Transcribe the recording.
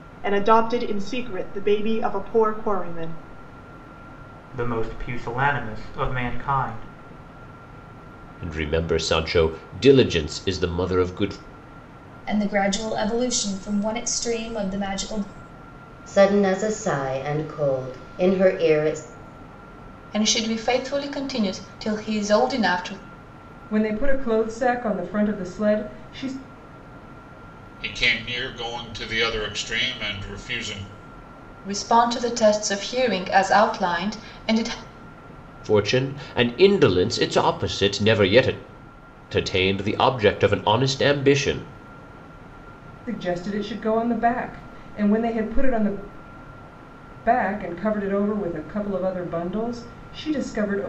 and adopted in secret the baby of a poor quarryman. The most pusillanimous of mankind. And remember, Sancho, diligence is the mother of good. And the gradual evolution from one extreme of the magical... Sudden as a sigh and cold, in her ear it's... And should be faithfully continued till he is old enough to... When they put a clothes sack on the front of the sled, she's... He came near going to the other extreme and refusing. Respond to the tests of hearing as outlined, and it... Fortune and indolence its opposite, never yet attained the object of an honest ambition. Suggested it should go on the back, and when they had put it on the back and covered it over with a couple of other bundles, she discovered